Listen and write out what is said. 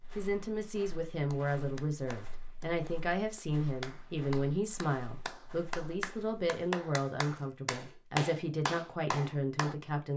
His intimacies with him were a little reserved, and I think I have seen him, even when he smiled, look the least little bit in the world uncomfortable, as if he did not quite enter into the captain's